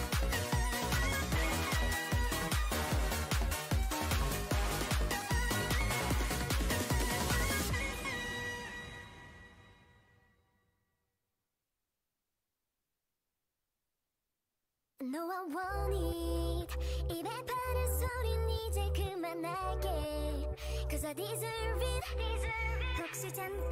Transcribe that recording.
너와 want it 입에 바른 소린 이제 그만할게 Cause I deserve it 혹시 잠깐